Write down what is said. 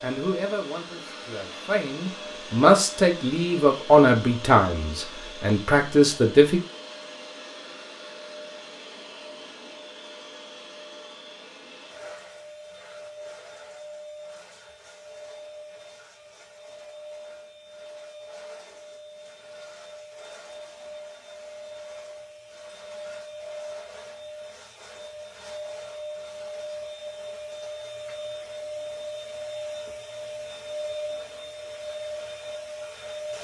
And whoever wanteth to have fame must take leave of honour betimes, and practice the difficult